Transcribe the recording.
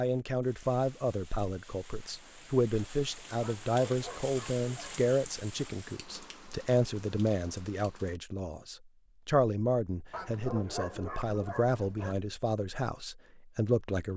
I encountered 5 other pallid culprits, who had been fished out of divers coal bins, garrets, and chicken coops, to answer the demands of the outraged laws. Charlie Marden had hidden himself in a pile of gravel behind his father's house, and looked like a